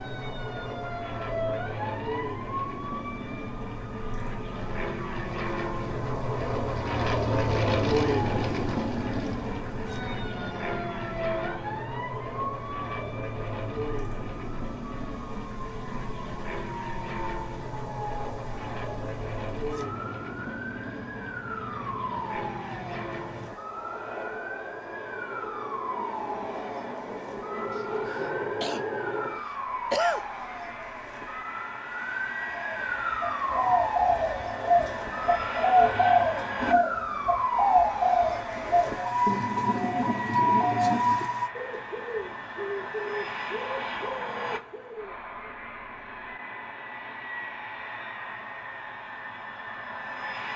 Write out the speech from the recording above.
(no speech)